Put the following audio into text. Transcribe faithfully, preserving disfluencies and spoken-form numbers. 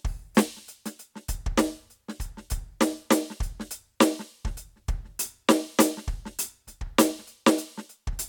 (no speech)